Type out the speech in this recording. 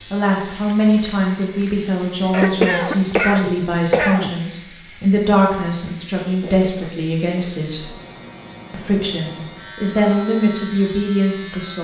Alas, how many times have we beheld Jean Valjean seized bodily by his conscience, in the darkness, and struggling desperately against it! Affliction, is that a limit to the obedience of the soul?